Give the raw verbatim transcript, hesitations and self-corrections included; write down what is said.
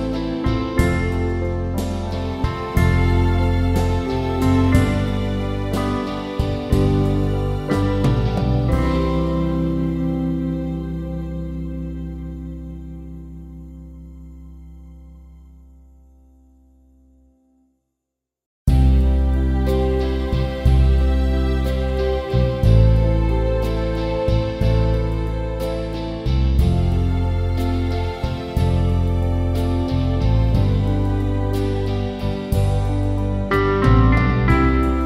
(no speech)